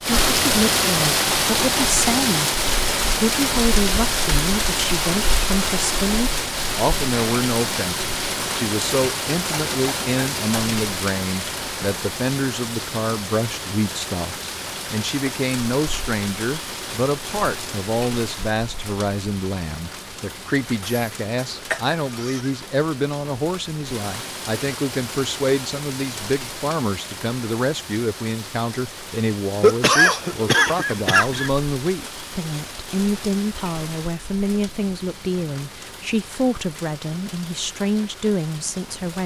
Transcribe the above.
What does it look like? What would he say? Would he hold her roughly if she went from her spinning? Often there were no fences. She was so intimately in among the grain that the fenders of the car brushed wheat stalks, and she became no stranger, but a part of all this vast horizoned land. The creepy jackass, I don't believe he's ever been on a horse in his life. I think we can persuade some of these big farmers to come to the rescue if we encounter any walruses or crocodiles among the wheat. But in the dim parlour where familiar things looked eerie, she thought of Reddon and his strange doings since her wedding.